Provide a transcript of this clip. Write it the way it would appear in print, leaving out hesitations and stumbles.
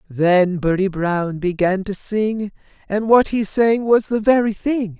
Then Birdie Brown began to sing, and what he sang was the very thing.